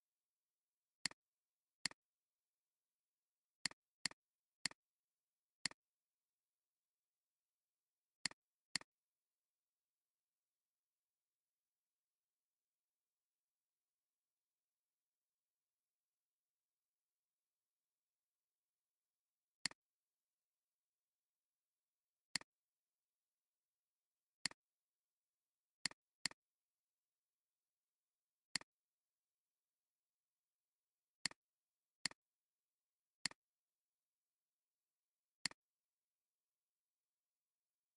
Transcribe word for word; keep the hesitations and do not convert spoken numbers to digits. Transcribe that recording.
(no speech)